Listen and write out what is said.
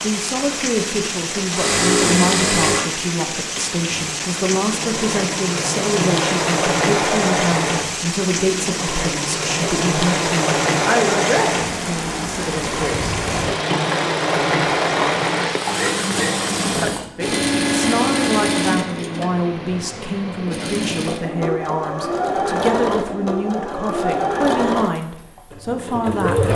The solitary official who represented my departure to Lockhart Station was the last representative of civilization I could hope to encounter until the gates of Athens should be opened. I regret consider this course. Snarling like that of a wild beast came from the creature with the hairy arms, together with renewed coughing, quite in mind, so far that